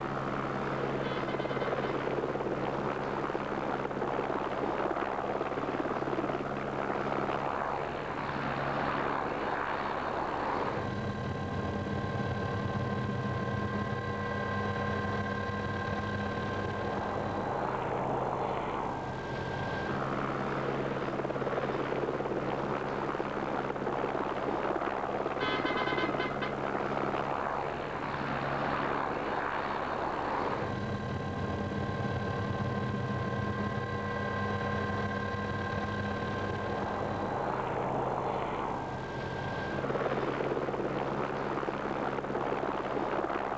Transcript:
(no speech)